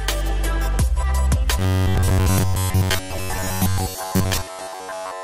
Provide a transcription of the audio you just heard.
(no speech)